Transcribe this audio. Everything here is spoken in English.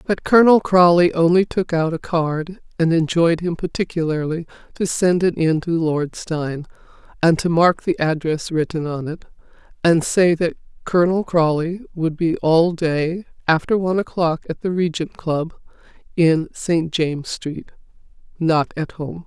But Colonel Crawley only took out a card, and enjoyed him particularly to send it in to Lord Steyne, and to mark the address written on it, and say that Colonel Crawley would be all day after 1 o'clock at the Regent Club in St. James Street, not at home.